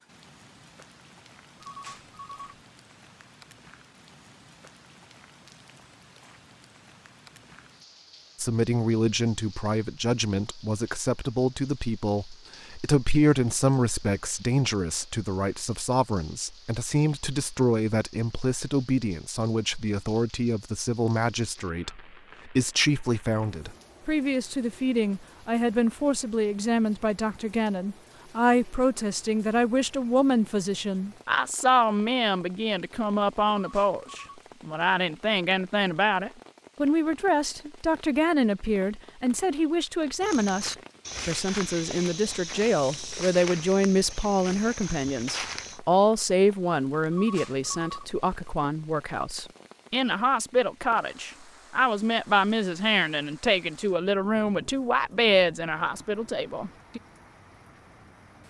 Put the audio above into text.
Submitting religion to private judgment was acceptable to the people. It appeared in some respects dangerous to the rights of sovereigns, and seemed to destroy that implicit obedience on which the authority of the civil magistrate is chiefly founded. Previous to the feeding, I had been forcibly examined by Dr. Gannon, I protesting that I wished a woman physician. I saw men begin to come up on the porch, but I didn't think anything about it. When we were dressed, Dr. Gannon appeared and said he wished to examine us. Their sentences in the district jail, where they would join Miss Paul and her companions. All save one were immediately sent to Occoquan workhouse. In the hospital cottage, I was met by Mrs. Harrington and taken to a little room with 2 white beds and a hospital table.